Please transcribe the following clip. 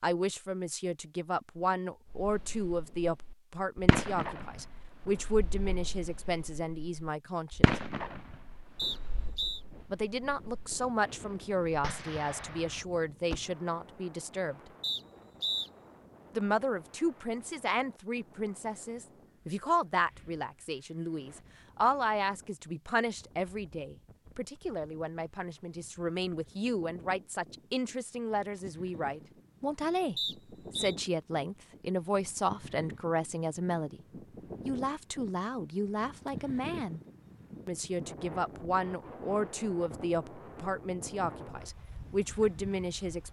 I wish for Monsieur to give up 1 or 2 of the apartments he occupies, which would diminish his expenses and ease my conscience. But they did not look so much from curiosity as to be assured they should not be disturbed. The mother of 2 princes and 3 princesses? If you call that relaxation, Louise, all I ask is to be punished every day, particularly when my punishment is to remain with you and write such interesting letters as we write. Montalais, said she at length, in a voice soft and caressing as a melody. You laugh too loud. You laugh like a man. Monsieur to give up 1 or 2 of the apartments he occupies, which would diminish his expenses.